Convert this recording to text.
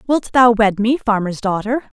Wilt thou wed me, farmer's daughter?